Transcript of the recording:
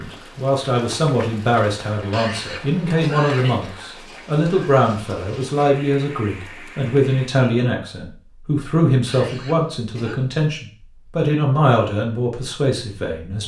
Whilst I was somewhat embarrassed how to answer, in came one of the monks, a little brown fellow as lively as a Greek, and with an Italian accent, who threw himself at once into the contention, but in a milder and more persuasive vein, as